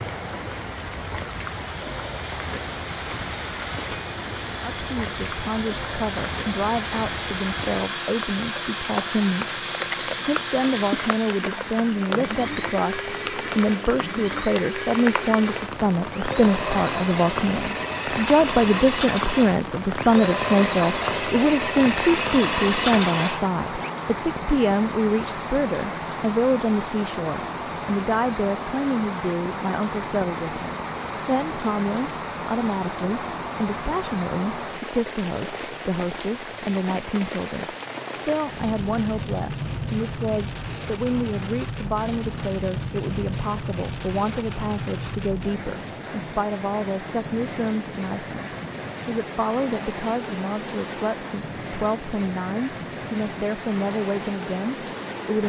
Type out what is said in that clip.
Trustees with Congress cover drive out to themselves openly through tall chimneys. Hence then the volcano would descend and lift up the crust, and then burst through a crater suddenly formed at the summit or thinnest part of the volcano. To judge by the distant appearance of the summit of Snæfell, it would have seemed too steep to ascend on our side. At 6 p.m. we reached Burdar, a village on the seashore, and the guide there claiming his due, my uncle settled with him. Then calmly, automatically, and dispassionately he kissed the host, the hostess, and their 19 children. Still, I had one hope left, and this was, that when we had reached the bottom of the crater it would be impossible, for want of a passage, to go deeper, in spite of all the Saknussemms in Iceland. Does it follow that because the monster has slept since 1229, he must therefore never waken again? It would